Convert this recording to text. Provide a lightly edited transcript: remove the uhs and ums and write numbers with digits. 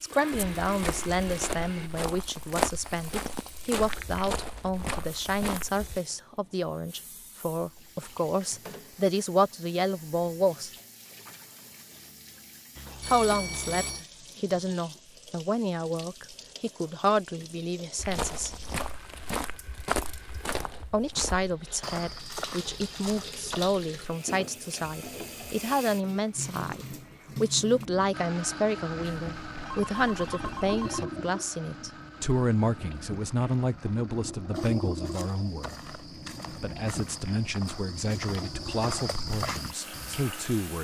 Scrambling down the slender stem by which it was suspended, he walked out onto the shining surface of the orange, for, of course, that is what the yellow ball was. How long he slept, he doesn't know, but when he awoke, he could hardly believe his senses. On each side of its head, which it moved slowly from side to side, it had an immense eye, which looked like a hemispherical window, with hundreds of panes of glass in it. To in markings, it was not unlike the noblest of the Bengals of our own world. But as its dimensions were exaggerated to colossal proportions, so too were